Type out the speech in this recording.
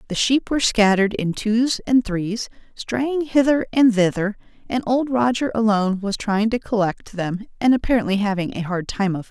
The sheep were scattered in 2s and 3s, straying hither and thither, and old Roger alone was trying to collect them and apparently having a hard time of